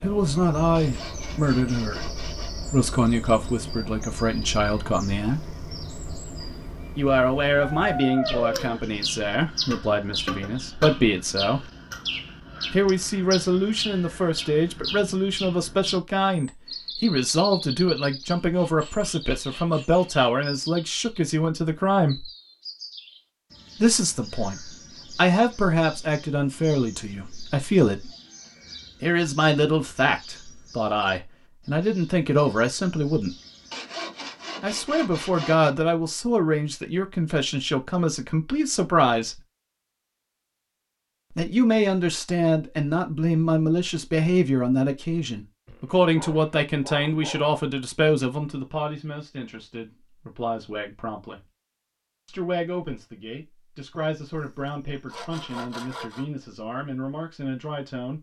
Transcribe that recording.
It was not I murdered her, Raskolnikov whispered like a frightened child caught in the act. You are aware of my being for company, sir, replied Mr. Venus, but be it so. Here we see resolution in the first stage, but resolution of a special kind. He resolved to do it like jumping over a precipice or from a bell tower, and his legs shook as he went to the crime. This is the point. I have perhaps acted unfairly to you. I feel it. Here is my little fact, thought I, and I didn't think it over. I simply wouldn't. I swear before God that I will so arrange that your confession shall come as a complete surprise, that you may understand and not blame my malicious behavior on that occasion. According to what they contained, we should offer to dispose of them to the parties most interested, replies Wegg promptly. Mr. Wegg opens the gate, descries a sort of brown paper truncheon under Mr. Venus's arm, and remarks in a dry tone,